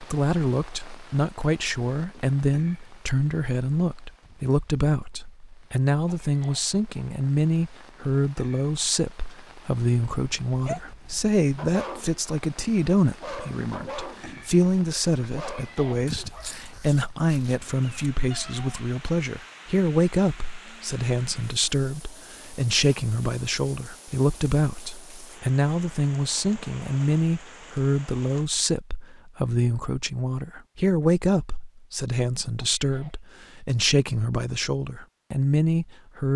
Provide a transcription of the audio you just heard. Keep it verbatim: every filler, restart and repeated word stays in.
The latter looked, not quite sure, and then turned her head and looked. They looked about, and now the thing was sinking, and Minnie heard the low sip of the encroaching water. "Say, that fits like a T, don't it?" he remarked, feeling the set of it at the waist and eyeing it from a few paces with real pleasure. "Here, wake up," said Hansen, disturbed, and shaking her by the shoulder. They looked about, and now the thing was sinking, and Minnie heard the low sip of the encroaching water. "Here, wake up," said Hansen, disturbed, and shaking her by the shoulder. And Minnie